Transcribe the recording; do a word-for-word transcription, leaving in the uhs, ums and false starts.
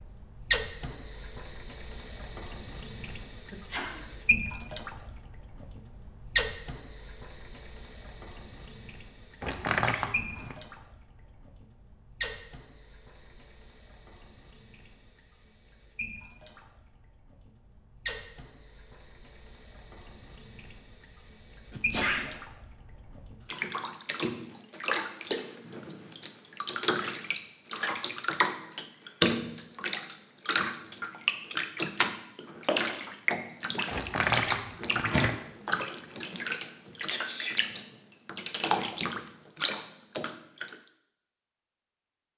(no speech)